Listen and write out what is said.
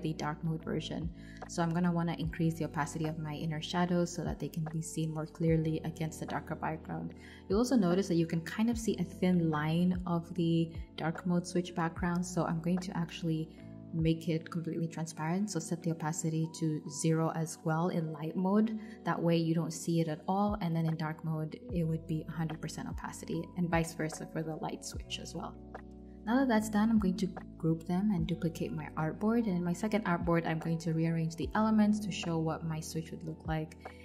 the dark mode version. So I'm gonna want to increase the opacity of my inner shadows so that they can be seen more clearly against the darker background. You'll also notice that you can kind of see a thin line of the dark mode switch background, so I'm going to actually make it completely transparent. So set the opacity to 0 as well in light mode. That way you don't see it at all, and then in dark mode it would be 100% opacity, and vice versa for the light switch as well. Now that that's done, I'm going to group them and duplicate my artboard, and in my second artboard I'm going to rearrange the elements to show what my switch would look like.